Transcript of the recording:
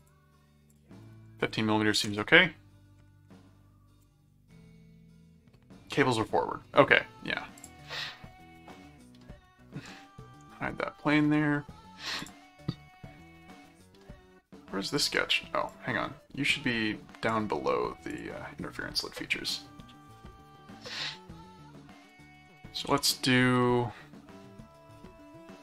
15mm seems okay. Cables are forward. Okay, yeah. Hide that plane there. Where's this sketch? Oh, hang on. You should be down below the interference lit features. So let's do